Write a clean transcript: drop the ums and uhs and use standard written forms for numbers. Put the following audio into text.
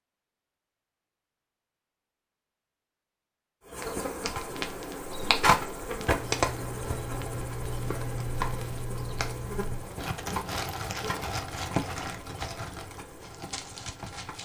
(no speech)